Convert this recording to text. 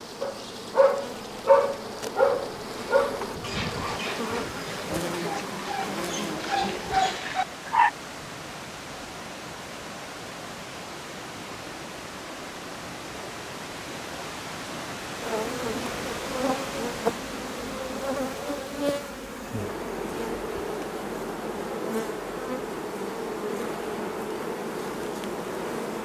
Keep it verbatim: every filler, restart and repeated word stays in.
(no speech)